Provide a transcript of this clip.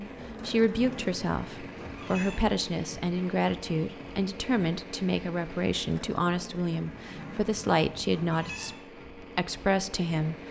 She rebuked herself for her pettishness and ingratitude, and determined to make a reparation to honest William for the slight she had not expressed to him.